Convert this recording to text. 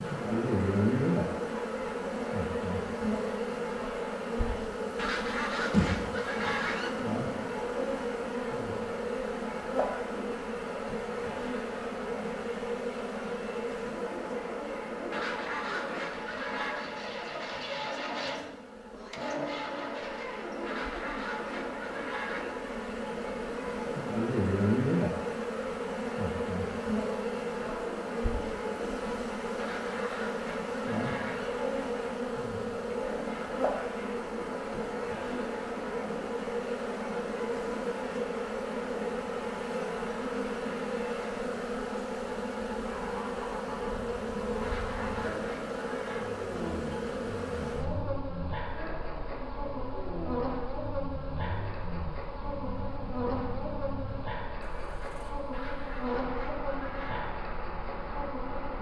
(no speech)